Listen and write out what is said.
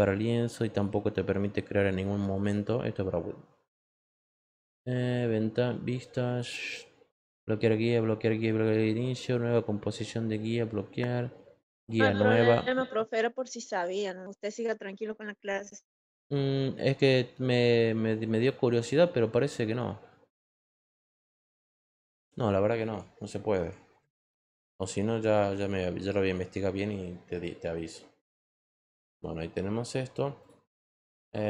para lienzo y tampoco te permite crear en ningún momento. Esto es para vistas, bloquear guía, bloquear inicio, nueva composición de guía, bloquear, guía nueva. No, profe, era por si sabían, usted siga tranquilo con las clases. Es que me dio curiosidad, pero parece que no. No, la verdad que no se puede. O si no, ya lo voy a investigar bien y te aviso. Bueno, ahí tenemos esto.